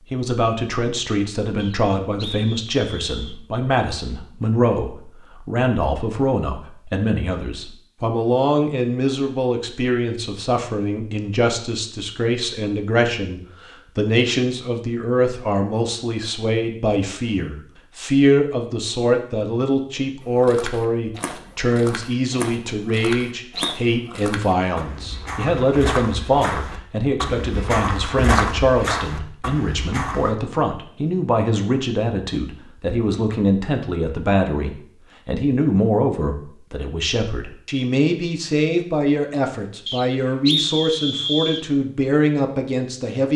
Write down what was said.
He was about to tread streets that had been trod by the famous Jefferson, by Madison, Monroe, Randolph of Roanoke, and many others. From a long and miserable experience of suffering, injustice, disgrace, and aggression, the nations of the earth are mostly swayed by fear. Fear of the sort that a little cheap oratory turns easily to rage, hate, and violence. He had letters from his father, and he expected to find his friends at Charleston, in Richmond, or at the front. He knew by his rigid attitude that he was looking intently at the battery, and he knew, moreover, that it was Shepard. She may be saved by your efforts, by your resource and fortitude bearing up against the heavy